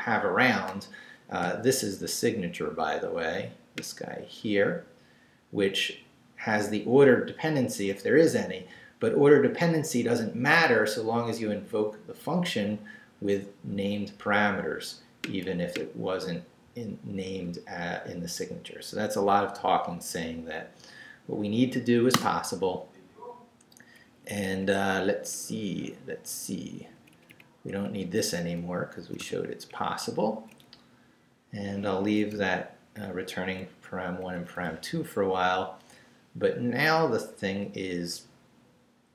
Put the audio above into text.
have around. This is the signature, by the way, this guy here, which has the order dependency, if there is any. But order dependency doesn't matter so long as you invoke the function with named parameters, even if it wasn't named in the signature. So that's a lot of talking saying that what we need to do is possible. And let's see. We don't need this anymore because we showed it's possible. And I'll leave that returning param1 and param2 for a while. But now the thing is